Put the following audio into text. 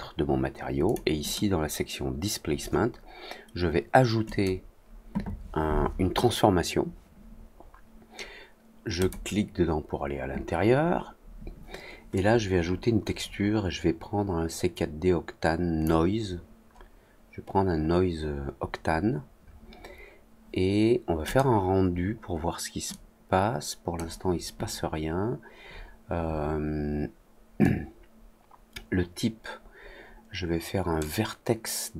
titre de mon matériau. Et ici, dans la section Displacement, je vais ajouter une transformation. Je clique dedans pour aller à l'intérieur. Et là, je vais ajouter une texture et je vais prendre un C4D Octane Noise. Je vais prendre un Noise Octane. Et on va faire un rendu pour voir ce qui se passe. Pour l'instant, il ne se passe rien. Le type, je vais faire un vertex